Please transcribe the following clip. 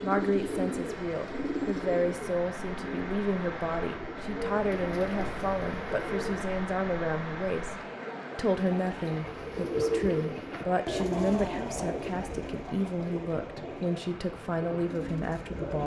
Marguerite's senses reeled. Her very soul seemed to be leaving her body. She tottered and would have fallen, but for Suzanne's arm around her waist. It told her nothing, it was true, but she remembered how sarcastic and evil he looked when she took final leave of him after the ball.